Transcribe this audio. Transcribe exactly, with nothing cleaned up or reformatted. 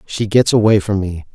She gets away from me.